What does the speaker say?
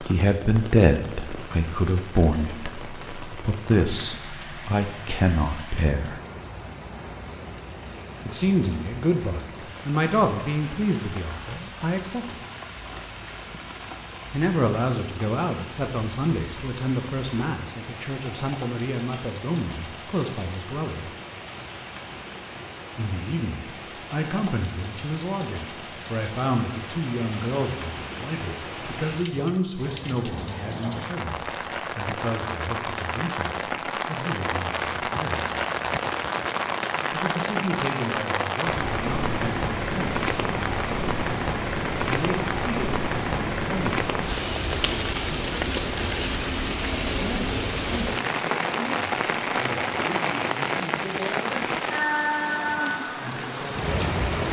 He had been dead, I could have borne it, but this I cannot bear. It seemed to me a good bargain, and my daughter, being pleased with the offer, I accepted. He never allows her to go out except on Sundays to attend the first Mass at the Church of Santa Maria Mater Domini, close by his dwelling. In the evening, I accompanied him to his lodging, where I found that the 2 young girls were delighted because the young Swiss nobleman had no servant, and because they hoped to convince him that he would not require them. But the decision taken by the Doge had not been entirely unpopular, and they succeeded in obtaining only the Swiss peace. The Emperor appointed the Swiss Emperor, and the Doge and the Princes did their best, and they accepted